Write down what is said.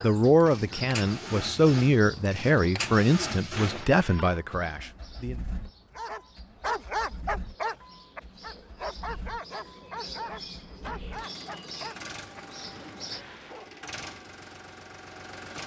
The roar of the cannon was so near that Harry, for an instant, was deafened by the crash.